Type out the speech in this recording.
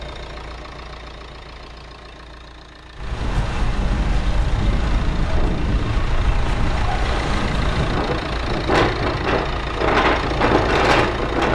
(no speech)